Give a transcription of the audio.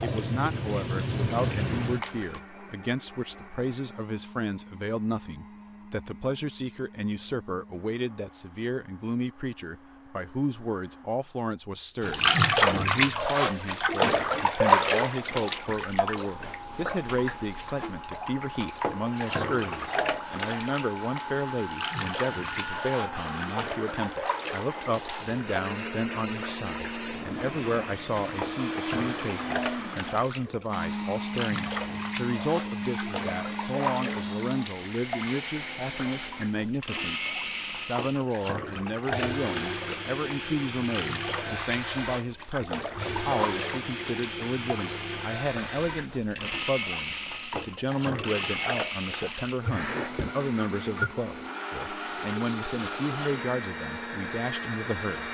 It was not, however, without an inward fear, against which the praises of his friends availed nothing, that the pleasure-seeker and usurper awaited that severe and gloomy preacher by whose words all Florence was stirred, and on whose pardon henceforth depended all his hope for another world. This had raised the excitement to fever heat among the excursionists, and I remember one fair lady who endeavored to prevail upon me not to attempt it. I looked up, then down, then on each side, and everywhere I saw a sea of human faces, and thousands of eyes all staring at me. The result of this was that, so long as Lorenzo lived in riches, happiness, and magnificence, Savonarola had never been willing, whatever entreaties were made, to sanction by his presence a power which he considered illegitimate. I had an elegant dinner at the club rooms, with the gentlemen who had been out on the September hunt, and other members of the club, and when within a few hundred yards of them, we dashed into the herd.